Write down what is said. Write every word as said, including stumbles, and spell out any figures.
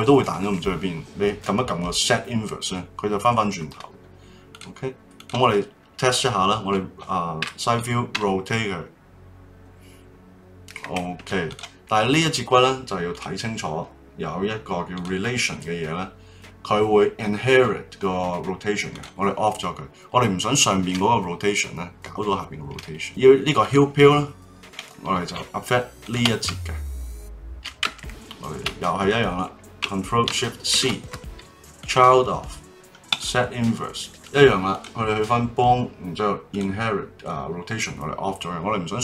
佢都會彈咗唔知去邊。你撳一撳個 set inverse 咧，佢就翻返轉頭。OK， 咁我哋 test 一下啦，我哋啊、uh, side view rotate 佢。OK， 但係呢一節骨咧就要睇清楚，有一個叫 relation 嘅嘢咧，佢會 inherit 個 rotation 嘅。我哋 off 咗佢，我哋唔想上邊嗰個 rotation 咧搞到下邊個 rotation。要呢個 heel pill 咧，我哋就 affect 呢一節嘅。我哋又係一樣啦 ，Control Shift C，Child Off，Set Inverse 一樣啦。我哋去翻幫，然之後 inherit 啊、uh, rotation， 我哋 off 咗嘅，我哋唔想。